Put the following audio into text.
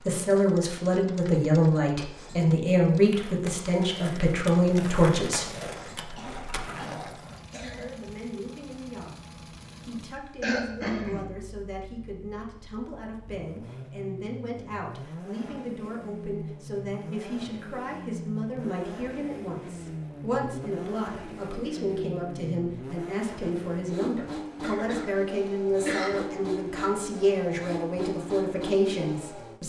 The cellar was flooded with a yellow light, and the air reeked with the stench of petroleum torches. The men moving in the yard. He tucked in his little brother so that he could not tumble out of bed, and then went out, leaving the door open so that if he should cry, his mother might hear him at once. Once in a block, a policeman came up to him and asked him for his number. Colette's barricaded in the cellar, and the concierge ran away to the fortifications.